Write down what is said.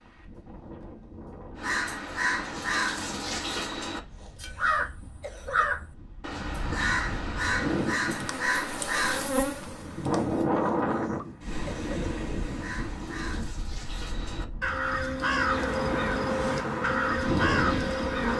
(no speech)